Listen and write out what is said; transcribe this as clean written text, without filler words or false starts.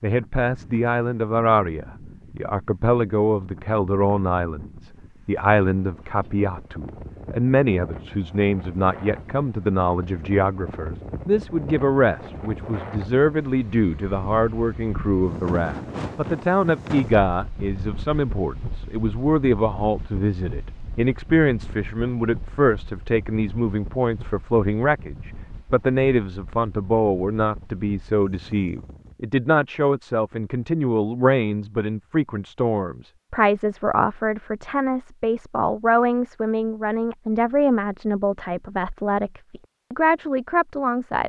They had passed the island of Araria, the archipelago of the Calderon Islands, the island of Capiatu, and many others whose names have not yet come to the knowledge of geographers. This would give a rest which was deservedly due to the hard-working crew of the raft. But the town of Iga is of some importance. It was worthy of a halt to visit it. Inexperienced fishermen would at first have taken these moving points for floating wreckage, but the natives of Fonteboa were not to be so deceived. It did not show itself in continual rains, but in frequent storms. Prizes were offered for tennis, baseball, rowing, swimming, running, and every imaginable type of athletic feat. It gradually crept alongside